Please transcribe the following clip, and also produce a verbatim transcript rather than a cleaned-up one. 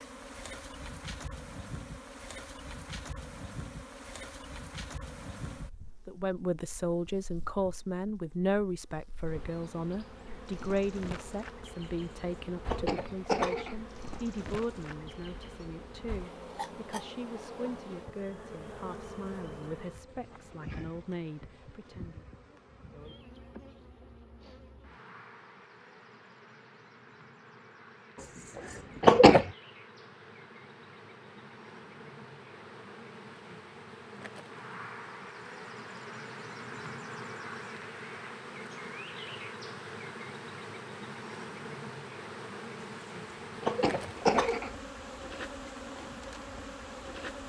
That went with the soldiers and coarse men with no respect for a girl's honour, degrading the sex and being taken up to the police station. Edie Boardman was noticing it too, because she was squinting at Gertie, half smiling, with her specs like an old maid, pretending.